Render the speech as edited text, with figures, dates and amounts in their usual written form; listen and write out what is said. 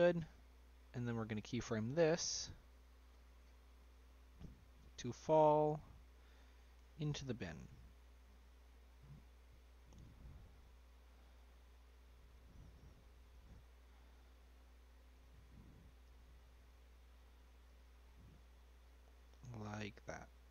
good. And then we're going to keyframe this to fall into the bin. Like that.